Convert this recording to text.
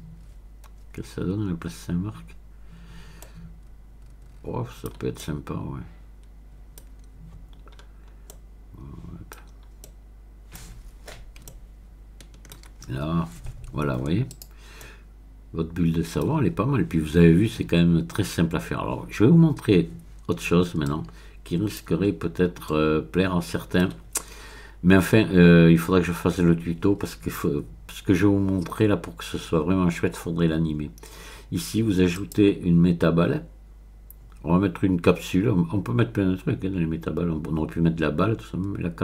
Que ça donne après Saint-Marc? Oh, ça peut être sympa, ouais. Là, voilà, vous voyez. Votre bulle de savon, elle est pas mal. Et puis vous avez vu, c'est quand même très simple à faire. Alors, je vais vous montrer autre chose maintenant, qui risquerait peut-être plaire à certains. Mais enfin, il faudra que je fasse le tuto, parce que ce que je vais vous montrer là, pour que ce soit vraiment chouette, il faudrait l'animer. Ici, vous ajoutez une métaballe. On va mettre une capsule. On peut mettre plein de trucs hein, dans les métaballes. On aurait pu mettre de la balle, tout ça, mais la capsule.